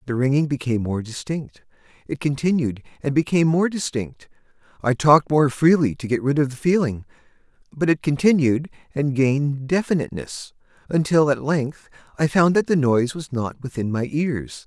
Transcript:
The ringing became more distinct. It continued and became more distinct. I talked more freely to get rid of the feeling, but it continued and gained definiteness, until at length I found that the noise was not within my ears,